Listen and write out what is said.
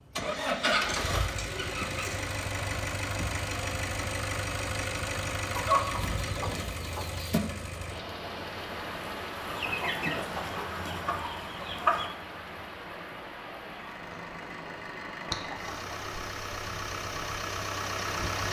(no speech)